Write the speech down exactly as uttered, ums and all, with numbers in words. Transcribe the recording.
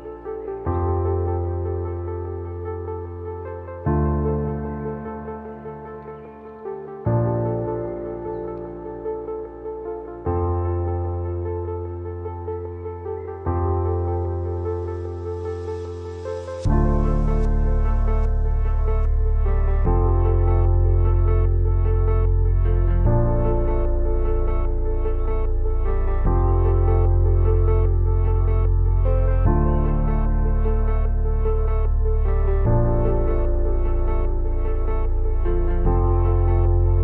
(no speech)